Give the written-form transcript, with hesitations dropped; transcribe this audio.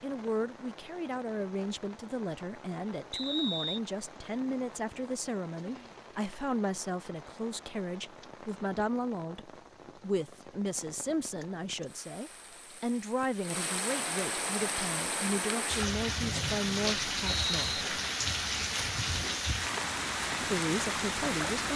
In a word, we carried out our arrangement to the letter, and at 2 in the morning, just 10 minutes after the ceremony, I found myself in a close carriage with Madame Lalande, with Mrs. Simpson, I should say, and driving at a great rate out of town in the direction northeast by north half north. The reason of her party was